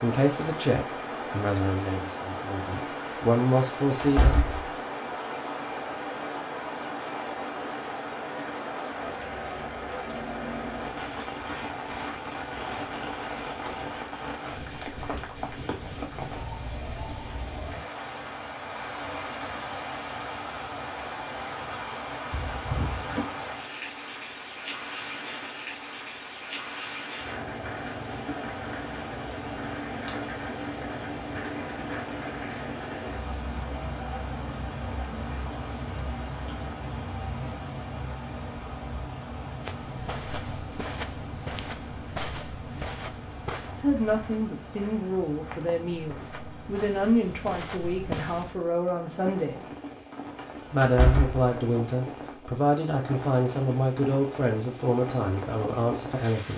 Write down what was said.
In case of a check, one was foreseen. Had nothing but thin gruel for their meals, with an onion twice a week and half a roll on Sundays. Madam, replied De Winter, provided I can find some of my good old friends of former times, I will answer for anything.